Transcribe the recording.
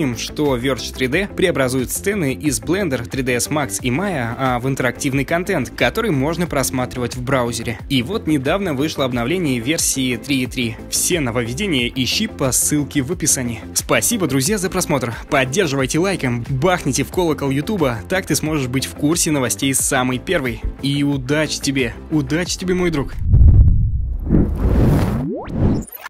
что Verge 3D преобразует сцены из Blender, 3ds Max и Maya в интерактивный контент, который можно просматривать в браузере. И вот недавно вышло обновление версии 3.3. Все нововведения ищи по ссылке в описании. Спасибо, друзья, за просмотр. Поддерживайте лайком, бахните в колокол Ютуба, так ты сможешь быть в курсе новостей самый первый. И удачи тебе, мой друг.